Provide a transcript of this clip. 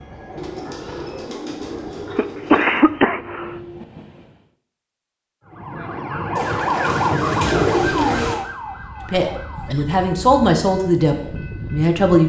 Pip, and with having sold my soul to the devil, may I trouble you